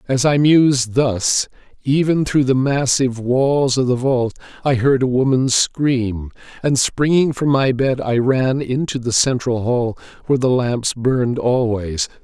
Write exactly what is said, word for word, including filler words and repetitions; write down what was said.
As I mused thus, even through the massive walls of the vault, I heard a woman scream, and springing from my bed I ran into the central hall, where the lamps burned always,